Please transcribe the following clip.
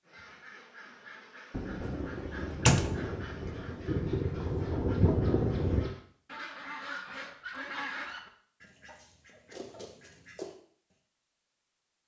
(no speech)